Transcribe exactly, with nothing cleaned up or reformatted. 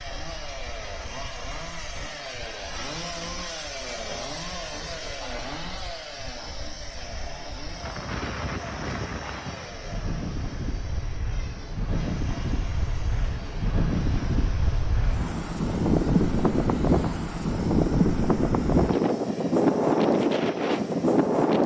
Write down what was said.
(no speech)